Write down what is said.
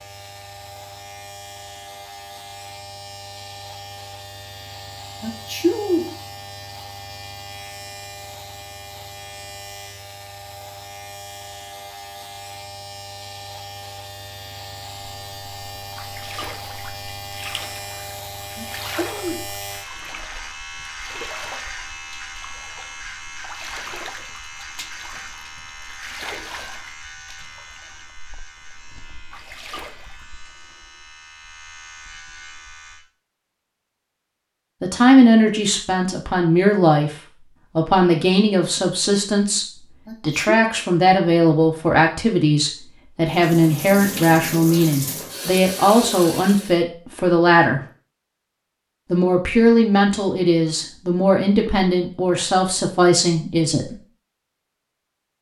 Achoo! The time and energy spent upon mere life, upon the gaining of subsistence, detracts from that available for activities that have an inherent rational meaning. They are also unfit for the latter. The more purely mental it is, the more independent or self-sufficing is it.